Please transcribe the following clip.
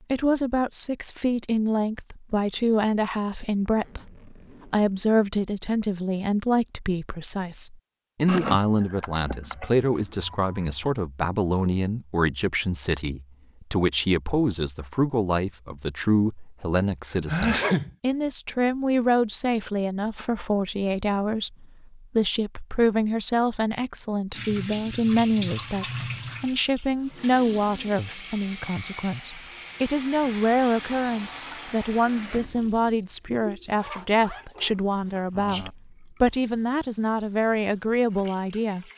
It was about 6 feet in length by 2½ in breadth. I observed it attentively and liked to be precise. In the island of Atlantis, Plato is describing a sort of Babylonian or Egyptian city, to which he opposes the frugal life of the true Hellenic citizen. In this trim we rode safely enough for 48 hours, the ship proving herself an excellent seabird in many respects, and shipping no water of any consequence. It is no rare occurrence that one's disembodied spirit after death should wander about, but even that is not a very agreeable idea.